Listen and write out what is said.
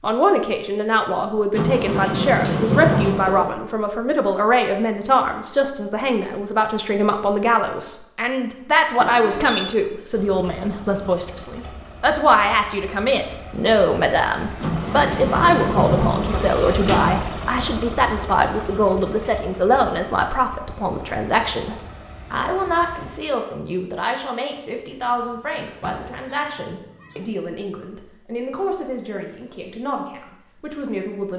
On one occasion an outlaw who had been taken by the sheriff was rescued by Robin from a formidable array of men-at-arms just as the hangman was about to string him up on the gallows. "And that's what I was coming to," said the old man, less boisterously. "That's why I asked you to come in." "No, madame. But if I were called upon to sell or to buy, I should be satisfied with the gold of the settings alone as my profit upon the transaction. I will not conceal from you that I shall make 50,000 francs by the transaction." Deal in England, and in the course of his journeying came to Nottingham, which was near the woodland